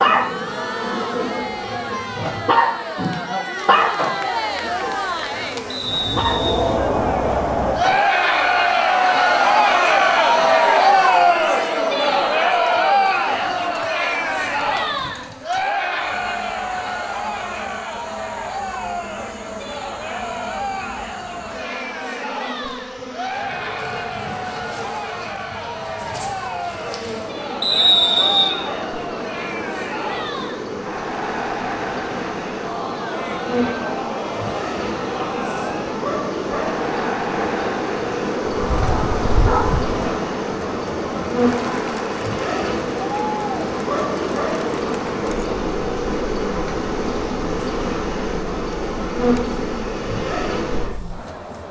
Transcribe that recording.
(no speech)